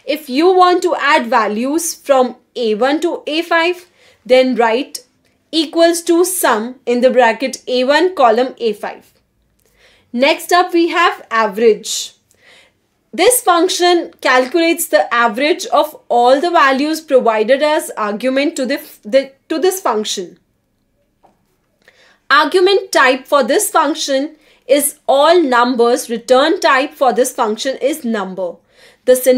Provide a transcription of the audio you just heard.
If you want to add values from A1 to A5, then write equals to sum in the bracket A1 column A5. Next up we have average. This function calculates the average of all the values provided as argument to this function. Argument type for this function is all numbers. Return type for this function is number. The